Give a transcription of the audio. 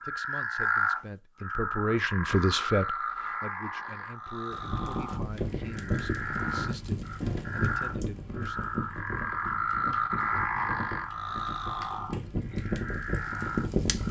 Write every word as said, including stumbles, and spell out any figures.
Six months had been spent in preparation for this fête, at which an emperor and twenty-five kings assisted and attended in person.